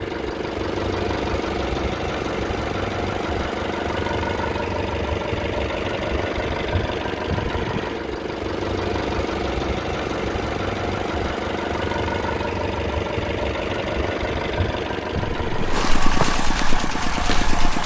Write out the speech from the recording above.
(no speech)